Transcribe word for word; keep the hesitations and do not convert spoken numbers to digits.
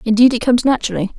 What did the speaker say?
Indeed, it comes naturally.